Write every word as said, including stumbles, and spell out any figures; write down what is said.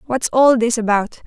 What's all this about?